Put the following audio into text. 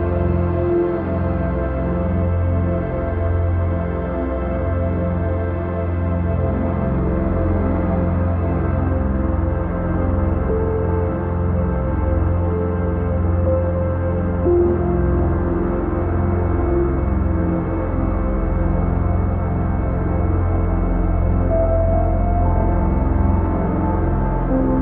(no speech)